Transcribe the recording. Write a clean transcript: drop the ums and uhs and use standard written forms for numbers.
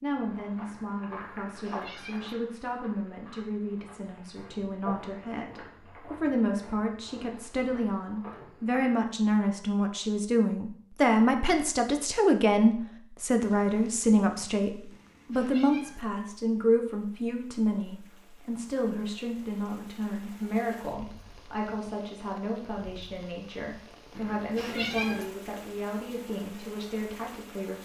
Now and then a smile would cross her lips, or she would stop a moment to reread a sentence or two and nod her head. But for the most part, she kept steadily on, very much in earnest in what she was doing. "There, my pen stubbed its toe again," said the writer, sitting up straight. But the months passed and grew from few to many, and still her strength did not return. A miracle, I call such as have no foundation in nature, nor have any conformity with that reality of being to which they are tactically referred.